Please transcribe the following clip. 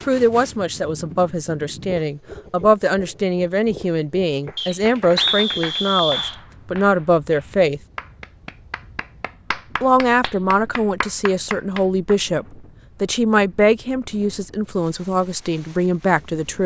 True, there was much that was above his understanding, above the understanding of any human being, as Ambrose frankly acknowledged, but not above their faith. Long after, Monica went to see a certain holy bishop, that she might beg him to use his influence with Augustine to bring him back to the truth.